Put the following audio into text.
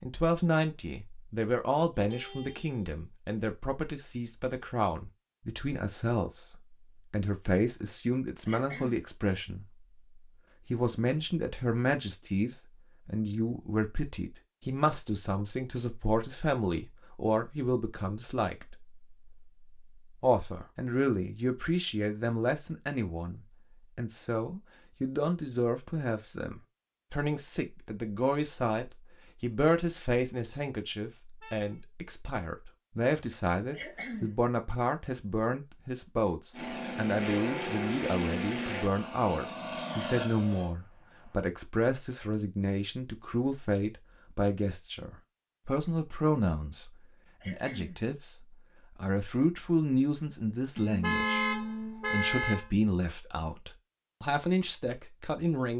In 1290 they were all banished from the kingdom and their property seized by the crown. Between ourselves, and her face assumed its melancholy expression. He was mentioned at Her Majesty's, and you were pitied. He must do something to support his family, or he will become disliked. Author. And really, you appreciate them less than anyone, and so you don't deserve to have them. Turning sick at the gory sight, he buried his face in his handkerchief and expired. They have decided that Bonaparte has burned his boats, and I believe that we are ready to burn ours. He said no more, but expressed his resignation to cruel fate by a gesture. Personal pronouns and adjectives are a fruitful nuisance in this language, and should have been left out. 1/2 inch stick cut in rings